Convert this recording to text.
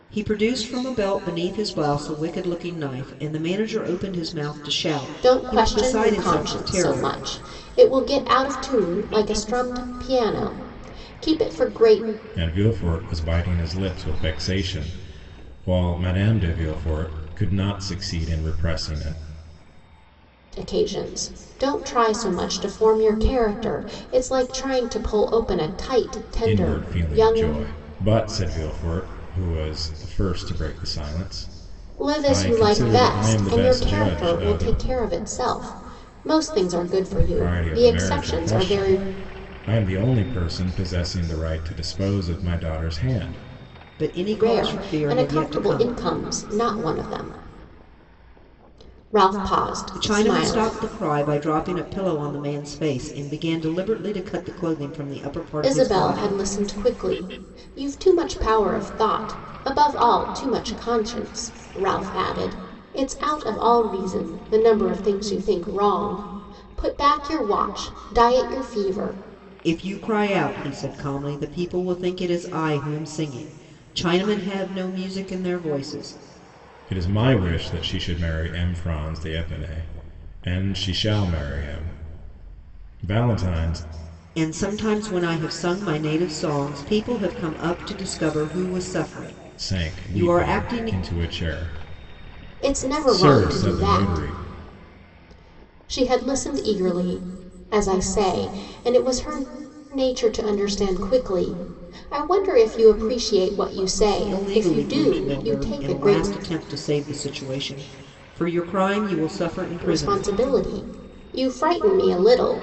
He produced from a belt beneath his blouse a wicked looking knife, and the manager opened his mouth to shout. "Don't question your conscience so much. It will get out of tune like a strummed piano. Keep it for great—" And Villefort was biting his lips with vexation, while Madame de Villefort could not succeed in repressing it. "Occasions. Don't try so much to form your character. It's like trying to pull open a tight, tender, young—" Joy. "But," said Villefort, who was the first to break the silence, "live as you like best, and your character will take care of itself. Most things are good for you. The exceptions are very—" "I am the only person possessing the right to dispose of my daughter's hand." "But any cause for fear and a comfortable income's not one of them." Ralph paused. The Chinaman stopped the cry by dropping a pillow on the man's face, and began deliberately to cut the clothing from the upper part of his body. Isabel had listened quickly. "You've too much power of thought. Above all, too much conscience," Ralph added. "It's out of all reason, the number of things you think wrong. Put back your watch. Diet your fever." "If you cry out," he said calmly, "the people will think it is I who am singing. Chinamen have no music in their voices." "It is my wish that she should marry M. Franz d'Épinay, and she shall marry him. Valentine's—" "And sometimes when I have sung my native songs, people have come up to discover who was suffering." Sank you are acting into a chair. "It's never wrong to do that." She had listened eagerly, as I say, and it was her nature to understand quickly. "I wonder if you appreciate what you say. If you do, you take a great attempt to save the situation. For your crime you will suffer imprisonment." "Responsibility. You frighten me a little."